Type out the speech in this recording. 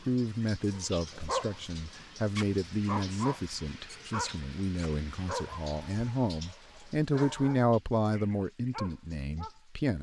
Improved methods of construction have made it the magnificent instrument we know in concert hall and home, and to which we now apply the more intimate name piano.